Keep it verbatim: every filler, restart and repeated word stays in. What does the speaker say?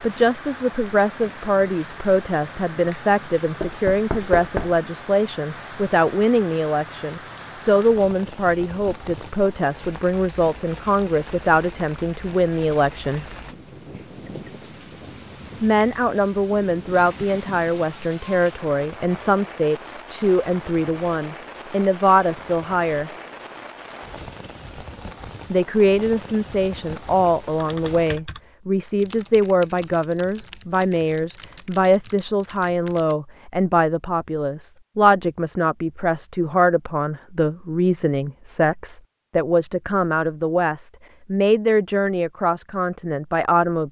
But just as the Progressive Party's protest had been effective in securing progressive legislation without winning the election, so the Woman's Party hoped its protest would bring results in Congress without attempting to win the election. Men outnumber women throughout the entire Western Territory, in some states two and three to one, in Nevada still higher. They created a sensation all along the way, received as they were by governors, by mayors, by officials high and low, and by the populace. Logic must not be pressed too hard upon the reasoning sex that was to come out of the West, made their journey across continent by automobile